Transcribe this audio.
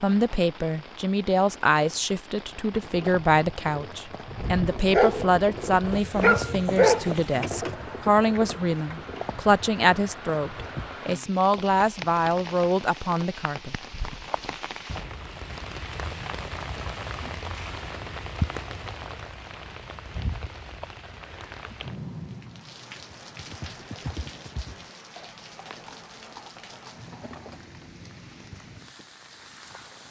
From the paper, Jimmie Dale's eyes shifted to the figure by the couch, and the paper fluttered suddenly from his fingers to the desk. Carling was reeling, clutching at his throat. A small glass vial rolled upon the carpet.